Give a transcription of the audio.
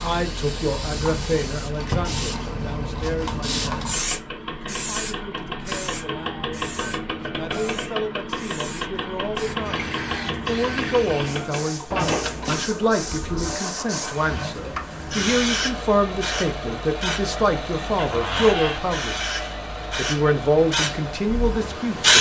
I took your Agrafena Alexandrovna downstairs myself. Confided her to the care of the landlord, and that old fellow Maximov is with her all the time. Before we go on with our inquiry, I should like, if you will consent to answer, to hear you confirm the statement that you disliked your father, Fyodor Pavlovitch, that you were involved in continual disputes with